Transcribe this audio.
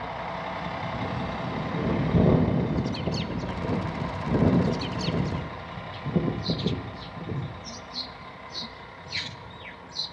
(no speech)